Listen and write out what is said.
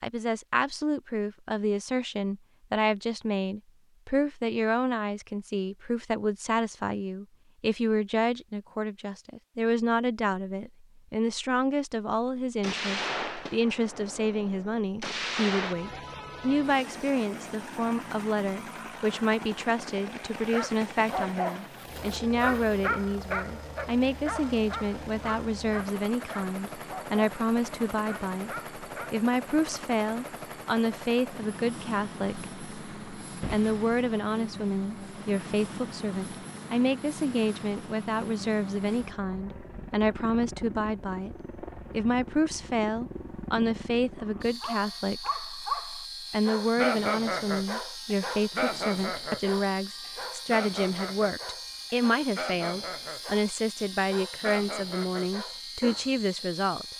I possess absolute proof of the assertion that I have just made, proof that your own eyes can see, proof that would satisfy you, if you were judge in a court of justice. There was not a doubt of it. In the strongest of all his interests, the interest of saving his money, he would wait. He knew by experience the form of letter which might be trusted to produce an effect on her, and she now wrote it in these words: I make this engagement without reserves of any kind, and I promise to abide by it. If my proofs fail, on the faith of a good Catholic and the word of an honest woman, your faithful servant. I make this engagement without reserves of any kind, and I promise to abide by it. If my proofs fail, on the faith of a good Catholic and the word of an honest woman, your faithful servant. Captain Ragg's stratagem had worked. It might have failed, unassisted by the occurrence of the morning, to achieve this result.